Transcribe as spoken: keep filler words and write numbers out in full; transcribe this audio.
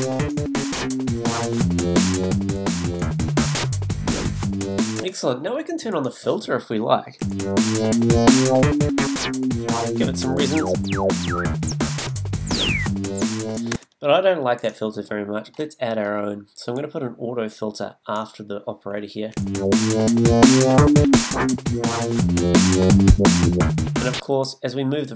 Excellent, now we can turn on the filter if we like. Give it some reasons. But I don't like that filter very much. Let's add our own. So I'm going to put an auto filter after the operator here. And of course, as we move the